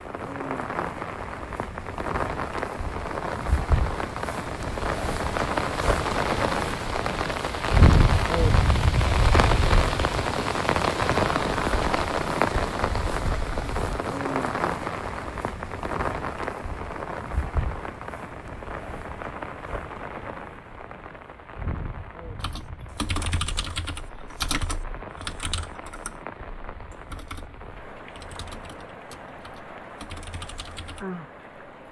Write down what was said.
(no speech)